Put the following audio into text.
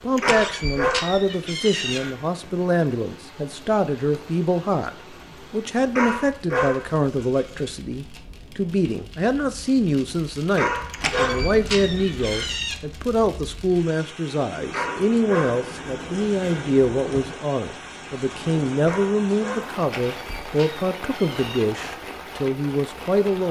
Prompt action on the part of the physician and the hospital ambulance had started her feeble heart, which had been affected by the current of electricity, to beating. I had not seen you since the night when the white-haired Negro had put out the schoolmaster's eyes. Anyone else had any idea what was on it, but the king never removed the cover or partook of the dish till he was quite alone.